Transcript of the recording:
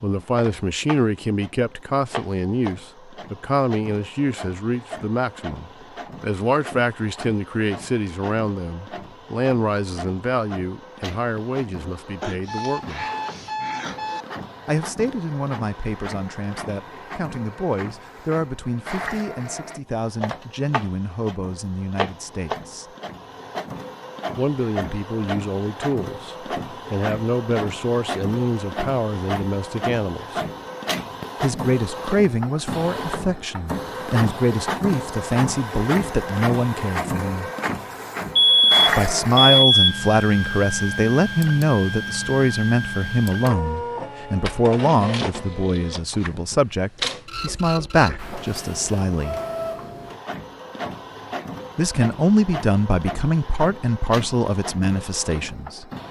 When the finest machinery can be kept constantly in use, economy in its use has reached the maximum. As large factories tend to create cities around them, land rises in value and higher wages must be paid to workmen. I have stated in one of my papers on tramps that, counting the boys, there are between 50 and 60,000 genuine hobos in the United States. 1 billion people use only tools and have no better source and means of power than domestic animals. His greatest craving was for affection, and his greatest grief the fancied belief that no one cared for him. By smiles and flattering caresses, they let him know that the stories are meant for him alone, and before long, if the boy is a suitable subject, he smiles back just as slyly. This can only be done by becoming part and parcel of its manifestations.